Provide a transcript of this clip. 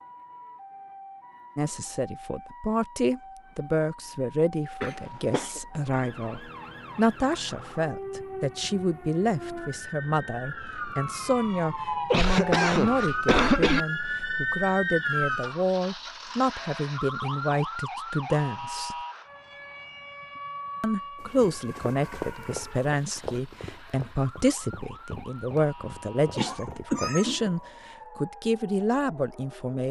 necessary for the party, the Burkes were ready for their guests' arrival. Natasha felt that she would be left with her mother and Sonia among a minority of women who crowded near the wall, not having been invited to dance. Closely connected with Speransky and participating in the work of the Legislative Commission, could give reliable information